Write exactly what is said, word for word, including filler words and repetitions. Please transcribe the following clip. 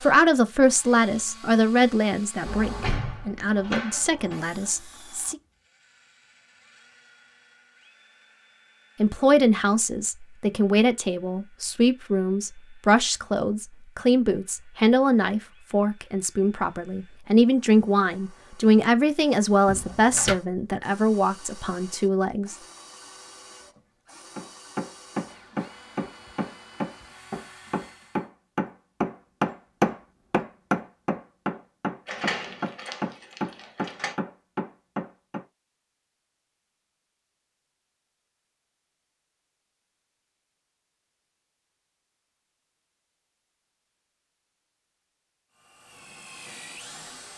For out of the first lattice are the red lands that break, and out of the second lattice, sea. Employed in houses, they can wait at table, sweep rooms, brush clothes, clean boots, handle a knife, fork, and spoon properly, and even drink wine, doing everything as well as the best servant that ever walked upon two legs.